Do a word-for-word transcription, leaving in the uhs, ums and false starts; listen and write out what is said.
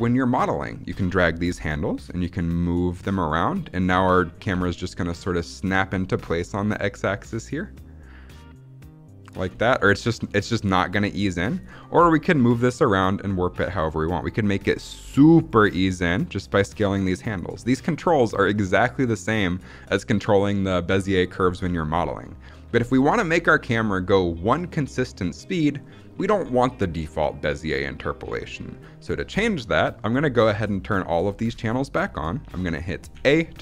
When you're modeling, you can drag these handles and you can move them around, and now our camera is just gonna sort of snap into place on the x-axis here. Like that, or it's just it's just not gonna ease in. Or we can move this around and warp it however we want. We can make it super ease in just by scaling these handles. These controls are exactly the same as controlling the Bezier curves when you're modeling. But if we want to make our camera go one consistent speed, we don't want the default Bezier interpolation. So to change that, I'm gonna go ahead and turn all of these channels back on. I'm gonna hit A to